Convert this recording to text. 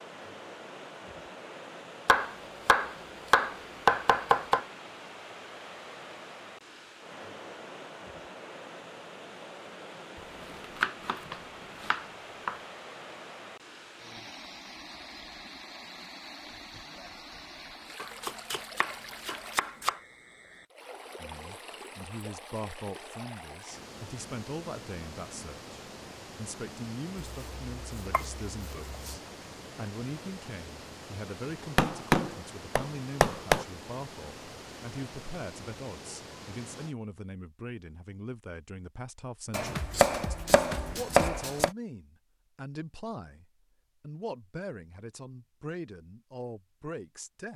He was Barthorpe Flanders, and he spent all that day in that search, inspecting numerous documents and registers and books. And when evening came, he had a very complete acquaintance with the family nomenclature of Barthorpe, and he was prepared to bet odds against anyone of the name of Braden having lived there during the past half-century. What did it all mean, and imply? And what bearing had it on Braden or Brake's death?